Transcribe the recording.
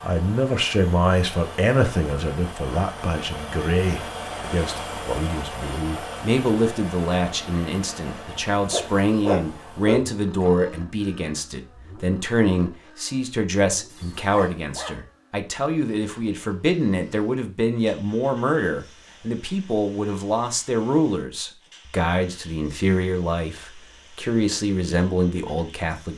I'd never strain my eyes for anything as I did for that patch of grey against Bundy's blue. Mabel lifted the latch in an instant. The child sprang in, ran to the door and beat against it, then turning, seized her dress and cowered against her. I tell you that if we had forbidden it, there would have been yet more murder, and the people would have lost their rulers. Guides to the inferior life, curiously resembling the old Catholic